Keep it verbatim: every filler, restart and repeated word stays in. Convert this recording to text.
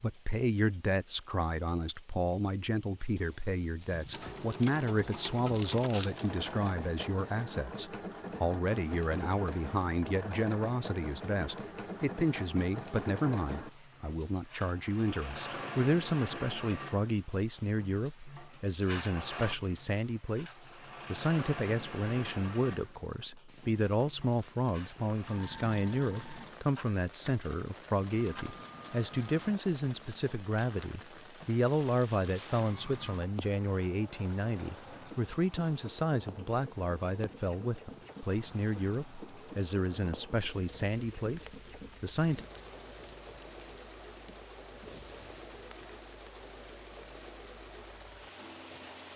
"But pay your debts," cried honest Paul. "My gentle Peter, pay your debts. What matter if it swallows all that you describe as your assets? Already you're an hour behind, yet generosity is best. It pinches me, but never mind. I will not charge you interest." Were there some especially froggy place near Europe, as there is an especially sandy place? The scientific explanation would, of course, be that all small frogs falling from the sky in Europe come from that center of froggiety. As to differences in specific gravity, the yellow larvae that fell in Switzerland in January eighteen ninety were three times the size of the black larvae that fell with them. Place near Europe, as there is an especially sandy place? The scientific